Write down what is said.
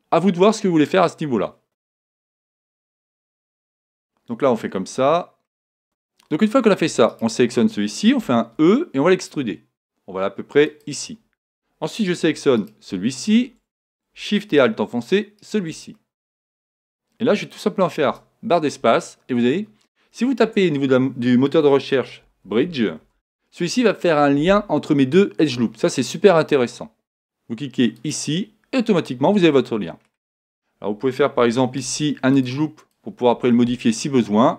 À vous de voir ce que vous voulez faire à ce niveau-là. Donc là, on fait comme ça. Donc une fois qu'on a fait ça, on sélectionne celui-ci, on fait un E et on va l'extruder. On va à peu près ici. Ensuite, je sélectionne celui-ci, Shift et Alt enfoncé, celui-ci. Et là, je vais tout simplement faire barre d'espace. Et vous voyez, si vous tapez au niveau du moteur de recherche Bridge, celui-ci va faire un lien entre mes deux edge loops. Ça, c'est super intéressant. Vous cliquez ici et automatiquement, vous avez votre lien. Alors, vous pouvez faire par exemple ici un edge loop pour pouvoir après le modifier si besoin.